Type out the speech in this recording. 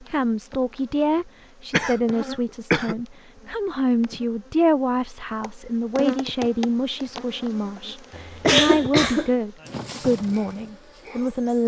"Come, Storky dear," she said in her sweetest tone, "come home to your dear wife's house in the wady shady mushy squishy marsh, and I will be good. Good morning." And with an